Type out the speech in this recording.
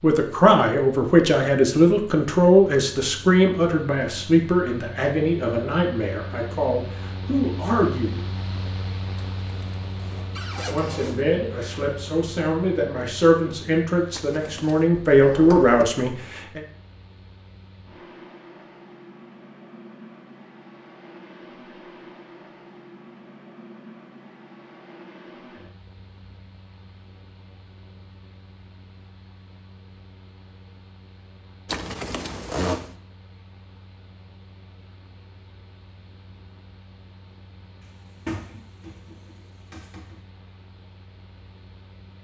with a cry over which I had as little control as the scream uttered by a sleeper in the agony of a nightmare. I called, "Who are you?" Once in bed, I slept so soundly that my servant's entrance the next morning failed to arouse me.